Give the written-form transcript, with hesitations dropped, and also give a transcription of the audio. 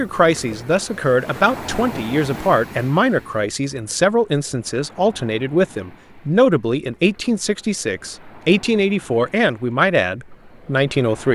crises thus occurred about 20 years apart, and minor crises in several instances alternated with them, notably in 1866, 1884, and, we might add, 1903.